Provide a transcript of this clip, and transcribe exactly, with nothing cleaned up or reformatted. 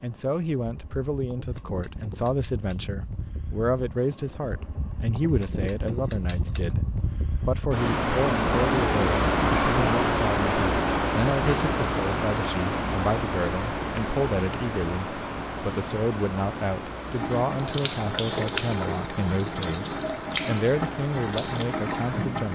And so he went privily into the court, and saw this adventure, whereof it raised his heart, and he would assay it as other knights did, but for he was poor and poorly apparelled, and was not clad in peace. Then Arthur took the sword by the sheath and by the girdle, and pulled at it eagerly, but the sword would not out, to draw unto a castle called Camelot in those days, and there the king would let make a council general.